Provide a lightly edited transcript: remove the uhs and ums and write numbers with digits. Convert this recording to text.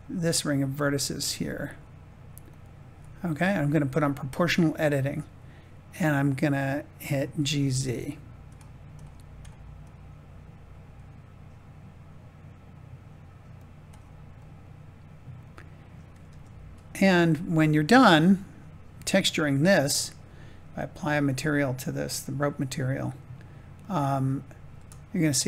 this ring of vertices here. Okay, I'm going to put on proportional editing, and I'm going to hit GZ. And when you're done texturing this, if I apply a material to this, the rope material, you're going to see